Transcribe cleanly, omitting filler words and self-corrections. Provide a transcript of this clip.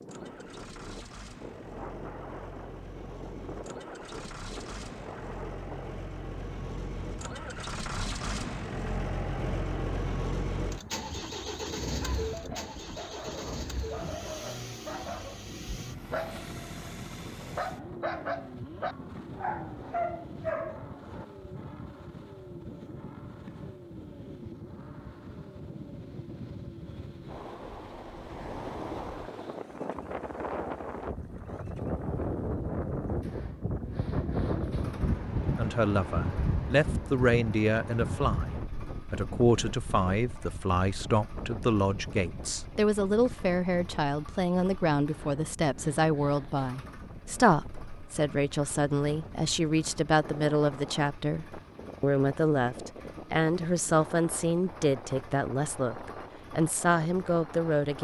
Her lover left the reindeer in a fly. At 4:45, the fly stopped at the lodge gates. There was a little fair-haired child playing on the ground before the steps as I whirled by. "Stop," said Rachel suddenly, as she reached about the middle of the chapter. Room at the left, and, herself unseen, did take that last look, and saw him go up the road again.